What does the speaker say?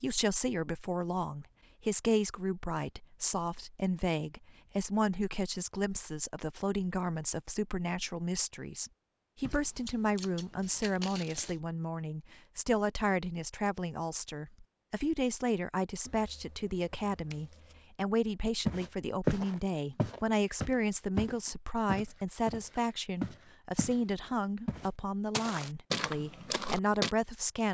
You shall see her before long." His gaze grew bright, soft, and vague, as one who catches glimpses of the floating garments of supernatural mysteries. He burst into my room unceremoniously one morning, still attired in his traveling ulster. A few days later I dispatched it to the Academy, and waited patiently for the opening day, when I experienced the mingled surprise and satisfaction of seeing it hung upon the line, and not a breath of scandal